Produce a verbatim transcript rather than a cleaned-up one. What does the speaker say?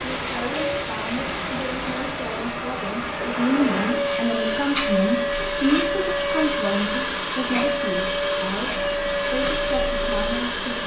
Because um, there is no solving problem, is meaning, and when it comes meaning, we need to confront it with meditation, right? So it is just a challenge to